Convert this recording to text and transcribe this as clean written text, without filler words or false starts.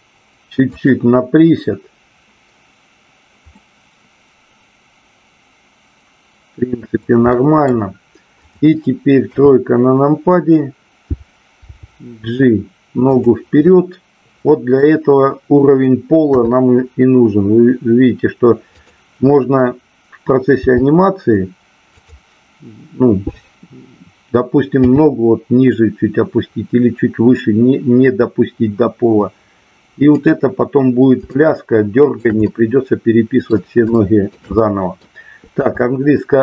Чуть-чуть на присед. В принципе, нормально. И теперь тройка на нампаде. G. Ногу вперед. Вот для этого уровень пола нам и нужен. Вы видите, что можно в процессе анимации, ну, допустим, ногу вот ниже чуть опустить или чуть выше, не допустить до пола. И вот это потом будет пляска, дергание, придется переписывать все ноги заново. Так, английская